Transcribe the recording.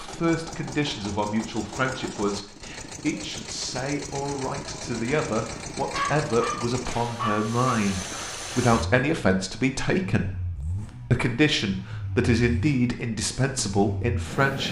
first conditions of our mutual friendship was each should say or write to the other whatever was upon her mind, without any offence to be taken, a condition that is indeed indispensable in friendship.